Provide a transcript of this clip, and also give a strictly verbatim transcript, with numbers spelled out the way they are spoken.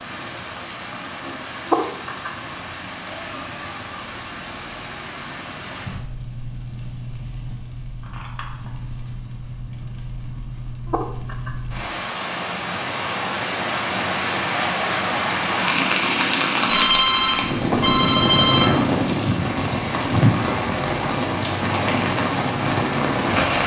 (no speech)